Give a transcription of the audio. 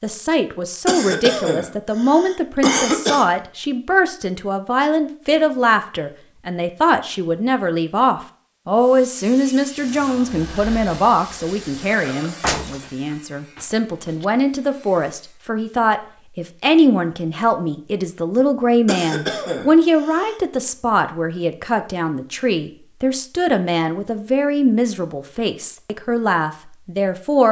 The sight was so ridiculous that the moment the princess saw it, she burst into a violent fit of laughter, and they thought she would never leave off. "Oh, as soon as Mr. Jones can put him in a box so we can carry him," was the answer. Simpleton went into the forest, for he thought, "If anyone can help me, it is the little grey man." When he arrived at the spot where he had cut down the tree, there stood a man with a very miserable face, like her laugh. Therefore